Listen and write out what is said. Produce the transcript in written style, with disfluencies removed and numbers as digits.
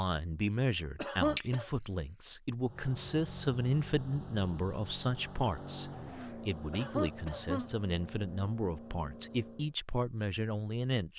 line be measured out in foot lengths, it will consist of an infinite number of such parts. It would equally consist of an infinite number of parts if each part measured only an inch.